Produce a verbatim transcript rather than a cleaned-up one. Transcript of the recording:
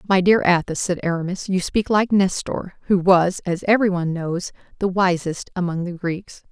"My dear Athos," said Aramis, "you speak like Nestor, who was, as everyone knows, the wisest among the Greeks.